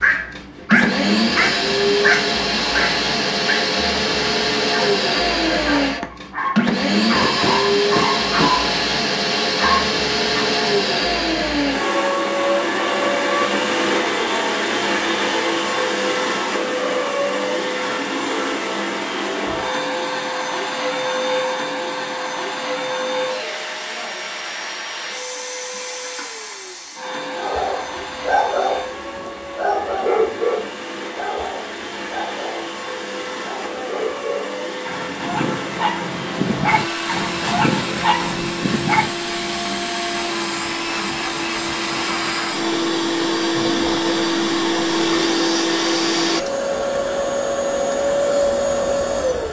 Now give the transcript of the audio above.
(no speech)